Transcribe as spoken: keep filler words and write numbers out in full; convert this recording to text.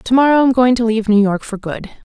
Tomorrow I'm going to leave New York for good.